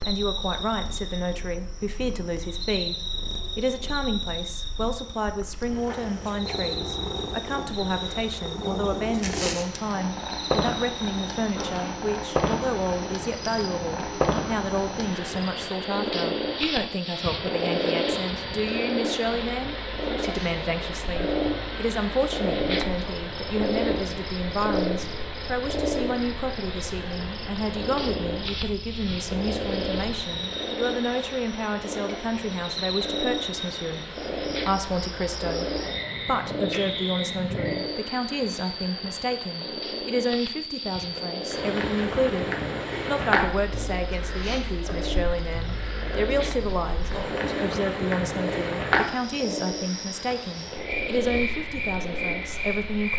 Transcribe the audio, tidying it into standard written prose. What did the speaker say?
"And you are quite right," said the notary, who feared to lose his fee. "It is a charming place, well supplied with spring water and fine trees, a comfortable habitation, although abandoned for a long time, without reckoning the furniture, which, although old, is yet valuable, now that old things are so much sought after." "You don't think I talk with a Yankee accent, do you, Miss Shirley, ma'am?" she demanded anxiously. "It is unfortunate," returned he, "that you have never visited the environs, for I wish to see my new property this evening, and had you gone with me we could have given you some useful information." "You are the notary empowered to sell the country house that I wish to purchase, monsieur?" asked Monte Cristo. "But," observed the honest notary, "the count is, I think, mistaken. It is only 50,000 francs, everything included." "Not that I've a word to say against the Yankees, Miss Shirley, ma'am. They're real civilized," observed the honest notary. "The count is, I think, mistaken. It is only 50,000 francs, everything included."